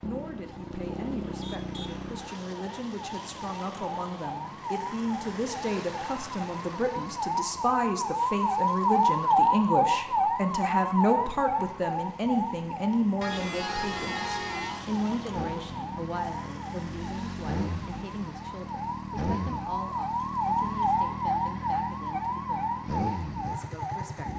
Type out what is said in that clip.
Nor did he pay any respect to the Christian religion which had sprung up among them, it being to this day the custom of the Britons to despise the faith and religion of the English, and to have no part with them in anything any more than with pagans. In one generation a wildling, abusing his wife and hating his children, would cut them all off until the estate bound him back again to the ground. He spoke respectfully